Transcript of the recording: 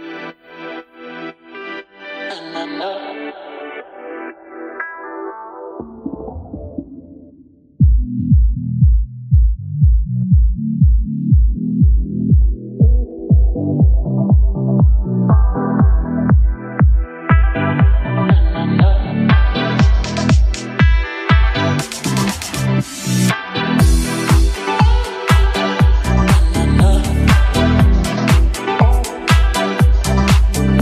(no speech)